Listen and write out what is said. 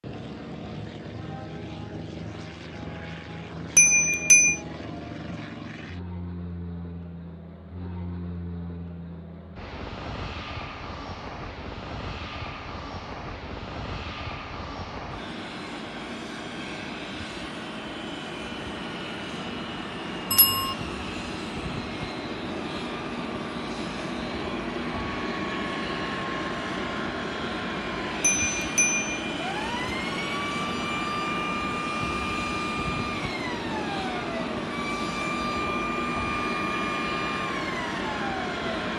(no speech)